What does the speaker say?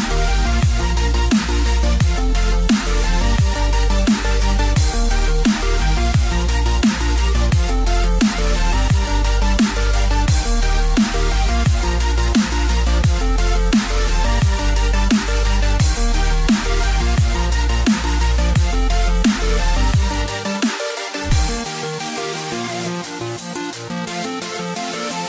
(no speech)